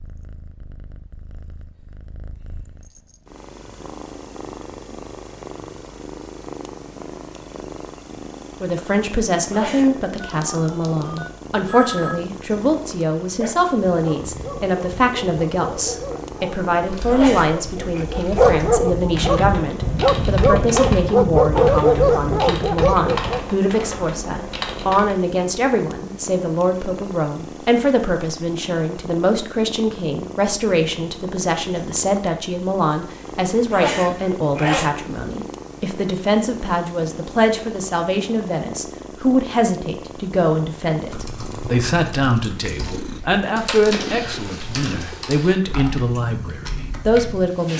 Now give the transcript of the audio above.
where the French possessed nothing but the castle of Milan. Unfortunately, Trivulzio was himself a Milanese and of the faction of the Guelphs. It provided for an alliance between the King of France and the Venetian government for the purpose of making war in common upon the Duke of Milan, Ludovic Sforza, on and against everyone save the Lord Pope of Rome, and for the purpose of ensuring to the Most Christian King restoration to the possession of the said duchy of Milan as his rightful and olden patrimony. If the defense of Padua is the pledge for the salvation of Venice, who would hesitate to go and defend it? They sat down to table, and after an excellent dinner, they went into the library. Those political